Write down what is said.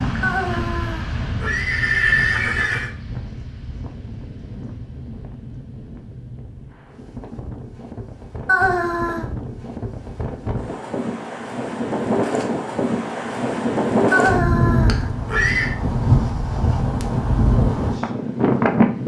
(no speech)